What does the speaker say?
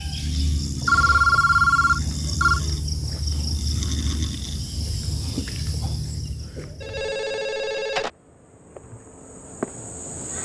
(no speech)